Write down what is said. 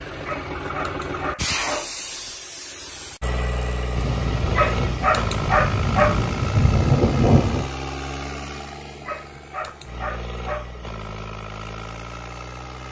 (no speech)